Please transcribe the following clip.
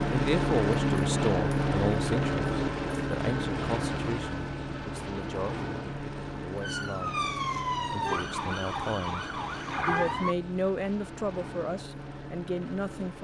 They therefore wish to restore in all centuries the ancient constitution which the majority always loved and for which they now pined. You have made no end of trouble for us and gained nothing from